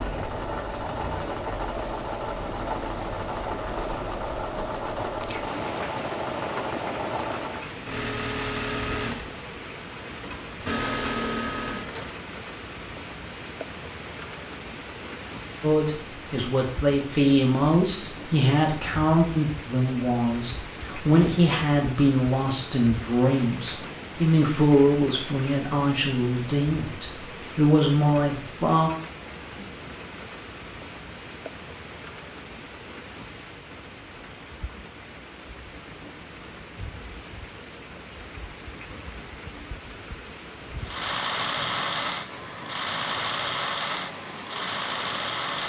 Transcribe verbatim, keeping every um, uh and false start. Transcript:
Food is what played Fee most. He had counted them once when he had been lost in dreams. Evening food was for him actually redeemed. It was more like fuck.